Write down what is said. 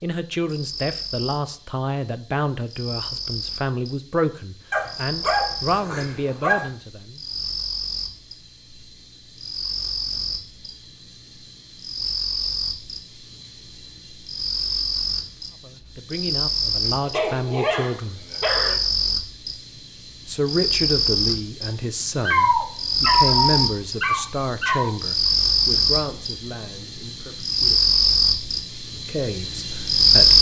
In her children's death, the last tie that bound her to her husband's family was broken, and, rather than be a burden to them, the bringing up of a large family of children. Sir Richard of the Lee and his son became members of the Star Chamber with grants of land in perpetuity. Caves at